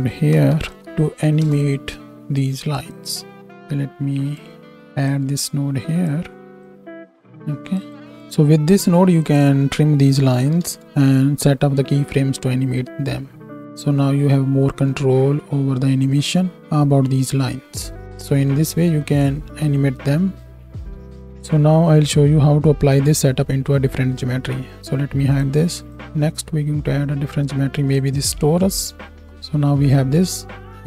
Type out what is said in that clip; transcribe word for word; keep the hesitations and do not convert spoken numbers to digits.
Here to animate these lines, let me add this node here. Okay, so with this node you can trim these lines and set up the keyframes to animate them. So now you have more control over the animation about these lines. So in this way you can animate them. So now I'll show you how to apply this setup into a different geometry. So let me hide this. Next we're going to add a different geometry, maybe this torus. So now we have this,